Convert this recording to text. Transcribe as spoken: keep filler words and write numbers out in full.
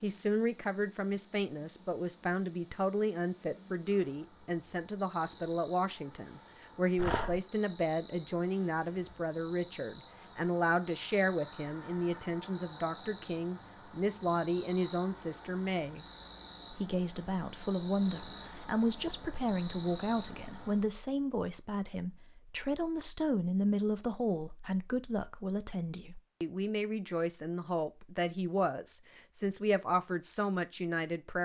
He soon recovered from his faintness, but was found to be totally unfit for duty and sent to the hospital at Washington, where he was placed in a bed adjoining that of his brother Richard, and allowed to share with him in the attentions of Doctor King, Miss Lottie, and his own sister May. He gazed about, full of wonder, and was just preparing to walk out again, when the same voice bade him tread on the stone in the middle of the hall, and good luck will attend you. We may rejoice in the hope that he was, since we have offered so much united prayer